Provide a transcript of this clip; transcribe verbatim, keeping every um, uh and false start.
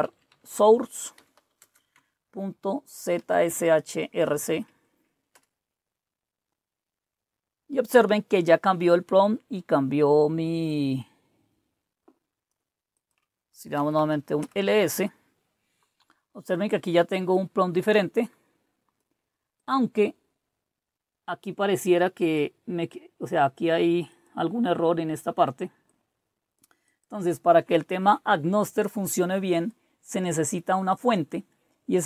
source.zshrc y observen que ya cambió el prompt y cambió mi, si le damos nuevamente un ls, observen que aquí ya tengo un prompt diferente, aunque aquí pareciera que me, o sea, aquí hay algún error en esta parte. Entonces, para que el tema Agnoster funcione bien, se necesita una fuente, y esa